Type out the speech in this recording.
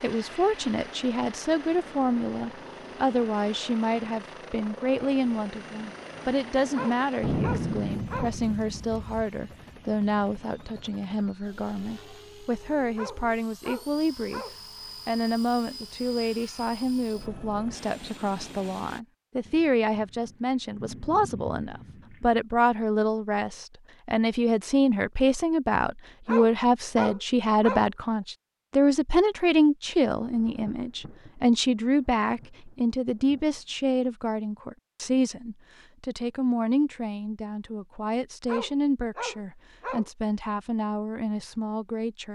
It was fortunate she had so good a formula, otherwise she might have been greatly in want of one. "But it doesn't matter," he exclaimed, pressing her still harder, though now without touching a hem of her garment. With her his parting was equally brief, and in a moment the two ladies saw him move with long steps across the lawn. The theory I have just mentioned was plausible enough, but it brought her little rest, and if you had seen her pacing about, you would have said she had a bad conscience. There was a penetrating chill in the image, and she drew back into the deepest shade of Gardencourt season to take a morning train down to a quiet station in Berkshire and spend half an hour in a small grey church.